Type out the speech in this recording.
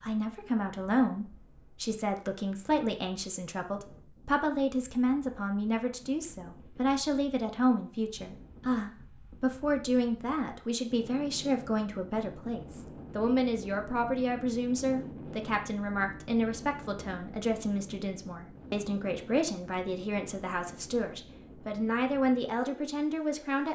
"I never come out alone," she said, looking slightly anxious and troubled. "Papa laid his commands upon me never to do so, but I shall leave it at home in future." "Ah, before doing that we should be very sure of going to a better place." "The woman is your property, I presume, sir?" the captain remarked in a respectful tone, addressing Mr. Dinsmore. "Raised in Great Britain by the adherents of the House of Stuart, but neither when the elder Pretender was crowned at